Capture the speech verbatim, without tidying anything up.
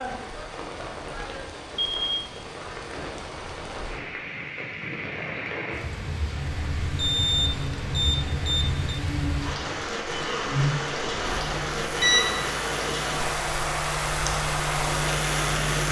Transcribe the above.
(no speech)